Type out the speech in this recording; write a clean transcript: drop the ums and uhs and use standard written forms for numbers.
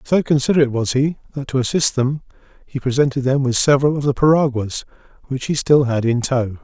So considerate was he, that to assist them, he presented them with several of the piraguas, which he still had in tow.